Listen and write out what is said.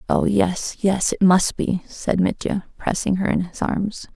"Oh, yes, it must be," said Mitya, pressing her in his arms.